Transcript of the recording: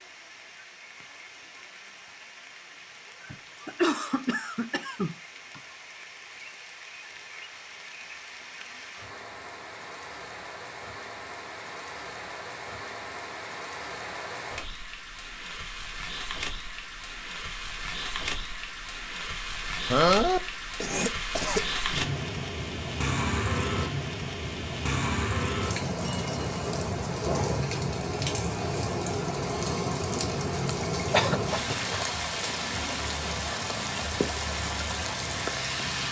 (no speech)